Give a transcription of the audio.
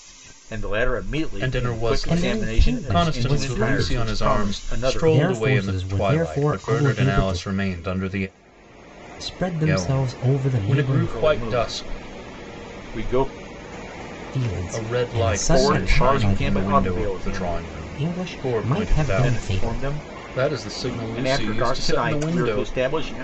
And the latter immediately, and dinner was examination, Coniston, with Lucy on his arm, strolled away in the twilight, but Bernard and Alice remained under the spread themselves over the when it grew quite dusk. We go fields. A red light poured shining from the window of the drawing room. English might have been fatal. That is the signal Lucy used to set in the window.